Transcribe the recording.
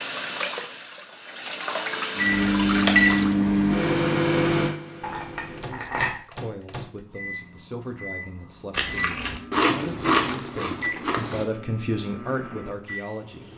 Ice coils with those of the silver dragon that slept beneath. Another crucial mistake is that of confusing art with archaeology.